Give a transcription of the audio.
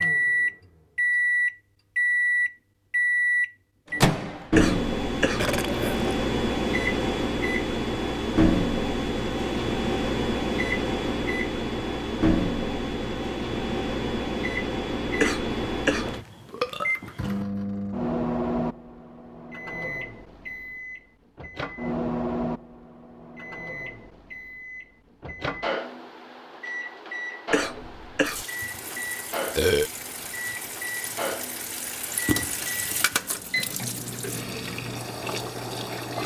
(no speech)